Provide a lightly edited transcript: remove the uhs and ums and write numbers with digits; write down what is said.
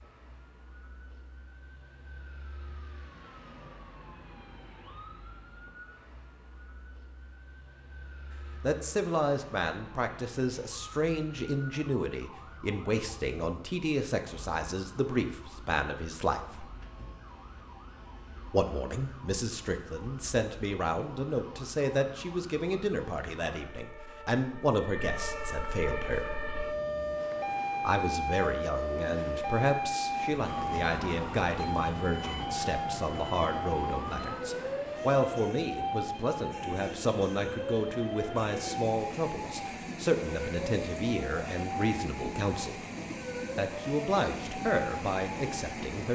that civilized man practices a strange ingenuity in wasting on tedious exercises the brief span of his life. One morning Mrs. Strickland sent me round a note to say that she was giving a dinner party that evening, and one of her guests had failed her. I was very young, and perhaps she liked the idea of guiding my virgin steps on the hard road of letters, while for me it was pleasant to have someone I could go to with my small troubles, certain of an attentive ear and reasonable counsel, that you obliged her by accepting her